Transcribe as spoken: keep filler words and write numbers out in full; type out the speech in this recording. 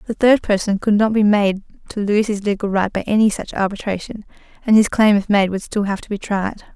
The third person could not be made to lose his legal right by any such arbitration, and his claim if made would still have to be tried.